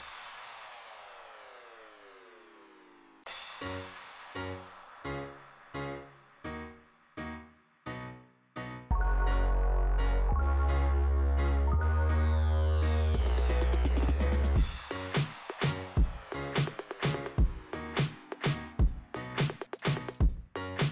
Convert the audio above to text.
(no speech)